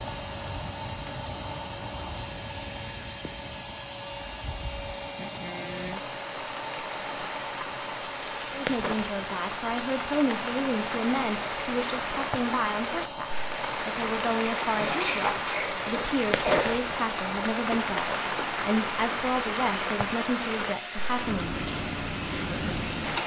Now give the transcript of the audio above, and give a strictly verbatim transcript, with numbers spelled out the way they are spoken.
Making her back, for I heard Tony waving to a man who was just passing by on horseback, but they were going as far as Utrecht. It appeared that Blaise Castle had never been thought of, and as for all the rest, there was nothing to regret for happenings.